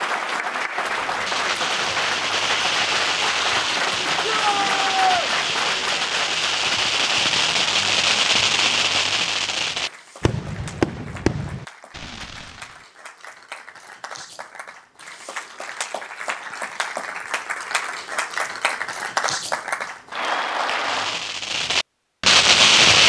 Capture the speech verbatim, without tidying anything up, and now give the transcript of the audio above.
(no speech)